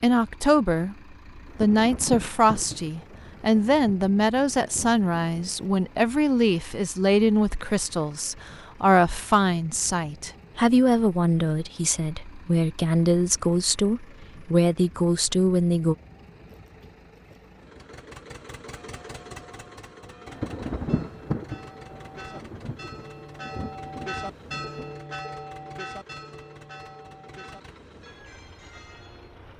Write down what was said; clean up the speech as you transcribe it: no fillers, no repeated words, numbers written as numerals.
In October, the nights are frosty, and then the meadows at sunrise, when every leaf is laden with crystals, are a fine sight. "Have you ever wondered," he said, "where candles goes to? Where they goes to when they go?"